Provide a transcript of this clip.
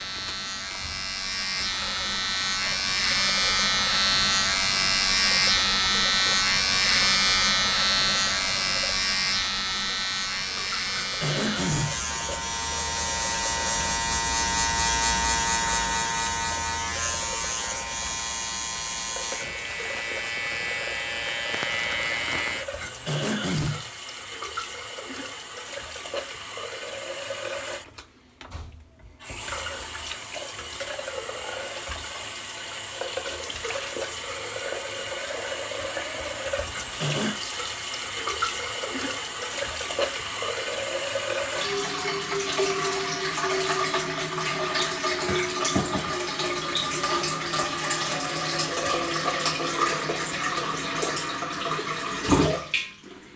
(no speech)